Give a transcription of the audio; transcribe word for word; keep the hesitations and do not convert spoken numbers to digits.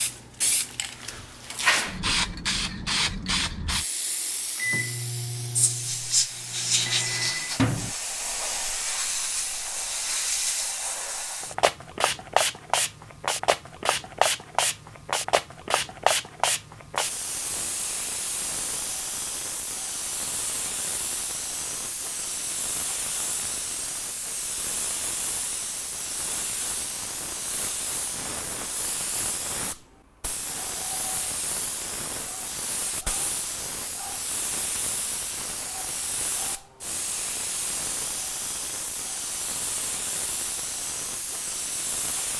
(no speech)